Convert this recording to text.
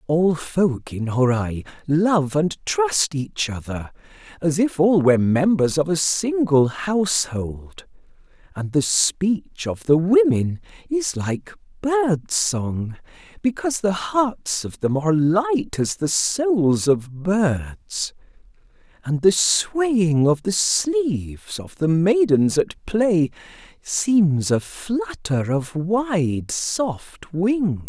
All folk in Horai love and trust each other, as if all were members of a single household. And the speech of the women is like bird-song, because the hearts of them are light as the souls of birds. And the swaying of the sleeves of the maidens at play seems a flutter of wide, soft wings.